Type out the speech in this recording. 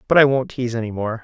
but I won't tease anymore.